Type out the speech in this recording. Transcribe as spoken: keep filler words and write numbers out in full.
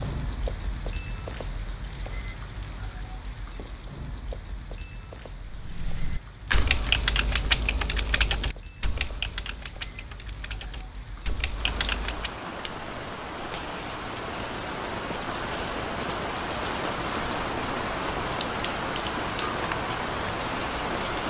(no speech)